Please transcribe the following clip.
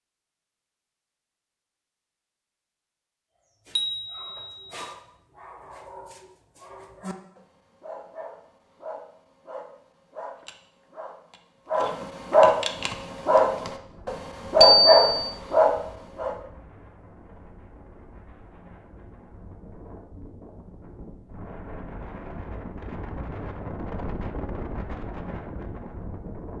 (no speech)